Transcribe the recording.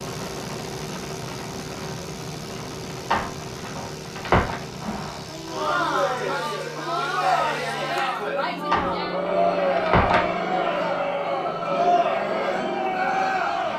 (no speech)